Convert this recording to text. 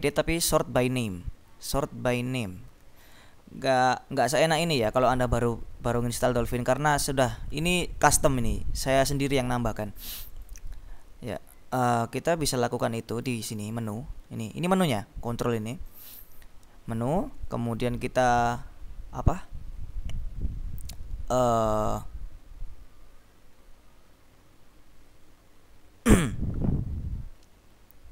Tapi sort by name. Nggak seenak ini ya kalau Anda baru install Dolphin, karena sudah ini custom, ini saya sendiri yang nambahkan. Ya, kita bisa lakukan itu di sini menu. Ini menunya, kontrol ini. Menu, kemudian kita apa?